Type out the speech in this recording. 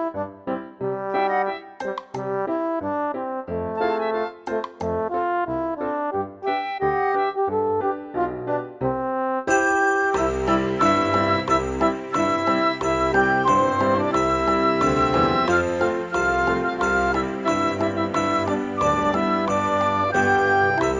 (no speech)